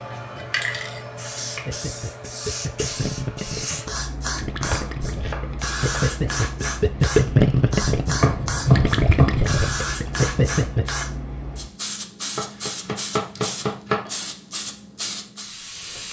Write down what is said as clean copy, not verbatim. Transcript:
(no speech)